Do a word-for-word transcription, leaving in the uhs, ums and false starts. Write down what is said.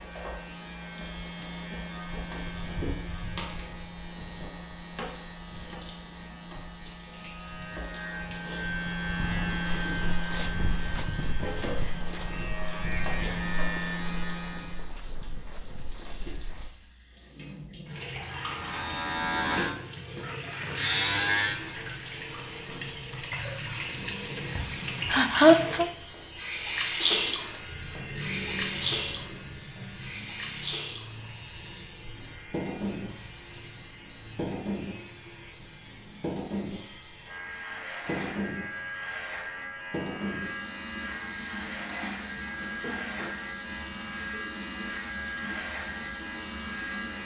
(no speech)